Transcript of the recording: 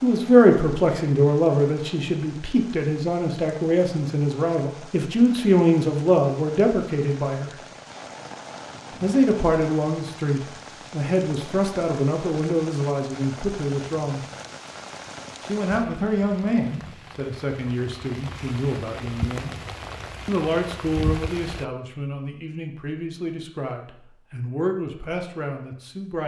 It was very perplexing to her lover that she should be piqued at his honest acquiescence in his rival, if Jude's feelings of love were deprecated by her. As they departed along the street, a head was thrust out of an upper window of his lodging and quickly withdrawn. "She went out with her young man," said a second-year student who knew about young men, in the large schoolroom of the establishment on the evening previously described, and word was passed round that Sue Bright